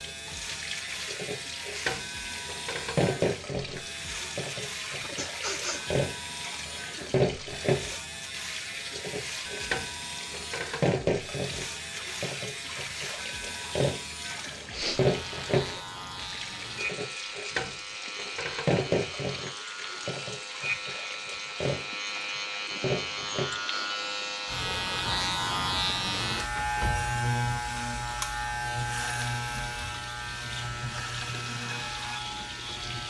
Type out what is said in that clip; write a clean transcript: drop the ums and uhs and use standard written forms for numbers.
(no speech)